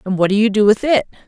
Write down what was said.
And what do you do with it?